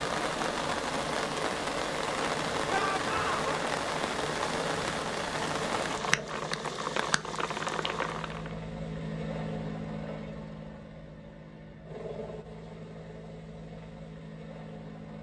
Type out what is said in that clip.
(no speech)